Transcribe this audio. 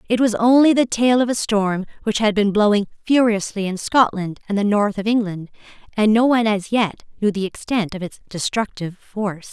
It was only the tail of a storm which had been blowing furiously in Scotland and the north of England, and no one as yet knew the extent of its destructive force.